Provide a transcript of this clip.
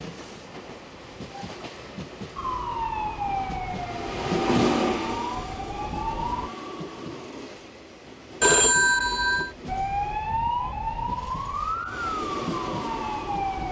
(no speech)